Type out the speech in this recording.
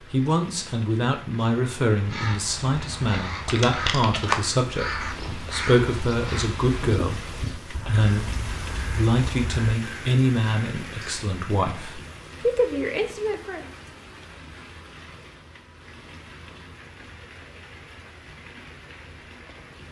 He once, and without my referring in the slightest manner to that part of the subject, spoke of her as a good girl, and likely to make any man an excellent wife. He could be your intimate friend.